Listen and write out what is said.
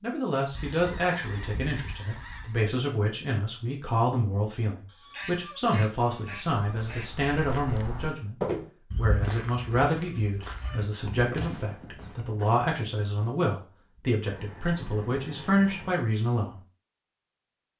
Nevertheless, he does actually take an interest in it, the basis of which, in us, we call the moral feeling, which some have falsely assigned as the standard of our moral judgment, whereas it must rather be viewed as the subjective effect that the law exercises on the will, the objective principle of which is furnished by reason alone.